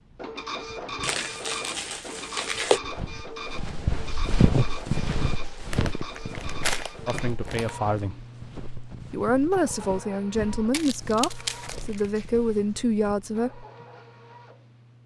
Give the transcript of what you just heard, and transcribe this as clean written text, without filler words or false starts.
Offering to pay a farthing. You are unmerciful to young gentlemen, Miss Garth, said the vicar within 2 yards of her.